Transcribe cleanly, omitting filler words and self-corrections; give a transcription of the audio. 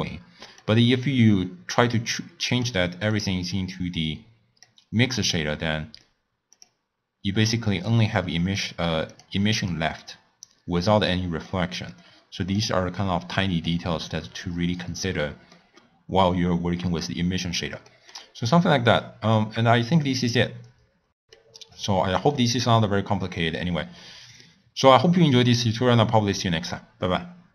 But if you try to change that everything is into the mixer shader, then you basically only have emission left without any reflection. So these are kind of tiny details that to really consider while you're working with the emission shader. So something like that. And I think this is it. So I hope this is not very complicated anyway. So I hope you enjoyed this tutorial, and I'll probably see you next time. Bye bye.